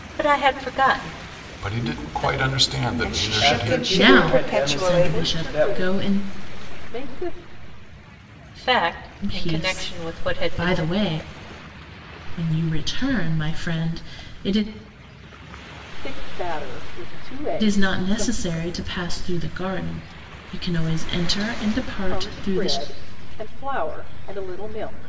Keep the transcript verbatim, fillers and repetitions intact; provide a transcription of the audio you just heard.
But I had forgotten. But he didn't quite understand that neither should he. Now, said the bishop, go and... In fact, in peace. Connection with what had been... By the way, when you return, my friend, it is... It is not necessary to pass through the garden. You can always enter and depart through the... and flour and a little milk.